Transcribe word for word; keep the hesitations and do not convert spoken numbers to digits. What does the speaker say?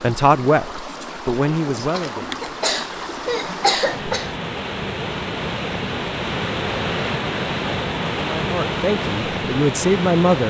And Todd wept, but when he was well again... Thank you, that you had saved my mother